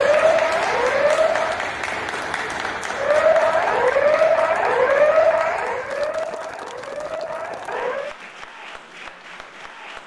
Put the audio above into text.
(no speech)